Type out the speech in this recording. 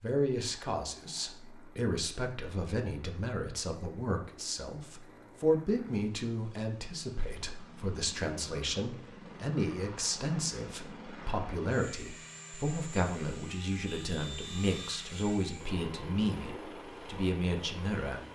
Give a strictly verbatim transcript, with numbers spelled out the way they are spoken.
various causes, irrespective of any demerits of the work itself, forbid me to anticipate for this translation any extensive popularity. The form of government, which is usually termed mixed, has always appeared to me to be a mere chimera.